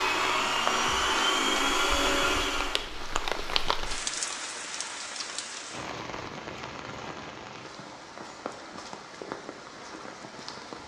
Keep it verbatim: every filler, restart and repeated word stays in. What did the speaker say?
(no speech)